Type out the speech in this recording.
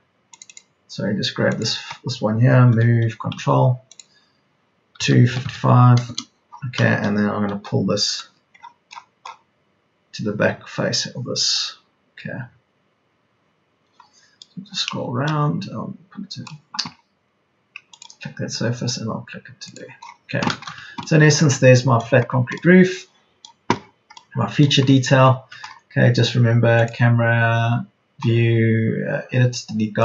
So just grab this one here, move control 255. Okay, and then I'm going to pull this to the back face of this. Okay. So just scroll around. I'll put it to click that surface, and I'll click it to there. Okay. So in essence, there's my flat concrete roof, my feature detail. Okay, just remember camera, view, edit, delete.